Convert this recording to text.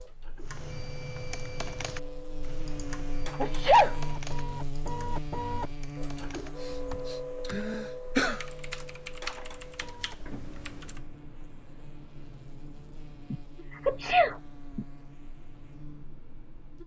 Achoo!